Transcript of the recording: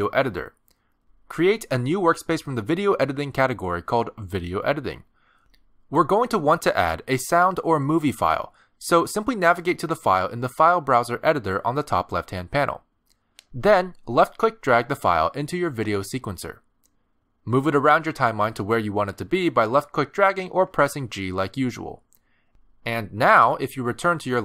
Video Editor. Create a new workspace from the video editing category called Video Editing. We're going to want to add a sound or movie file, so simply navigate to the file in the File Browser Editor on the top left-hand panel. Then, left-click drag the file into your video sequencer. Move it around your timeline to where you want it to be by left-click dragging or pressing G like usual. And now, if you return to your